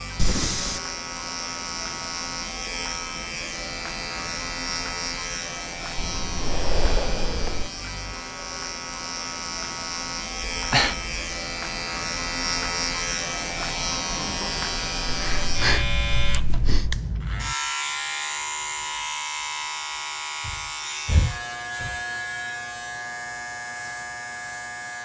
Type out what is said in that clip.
(no speech)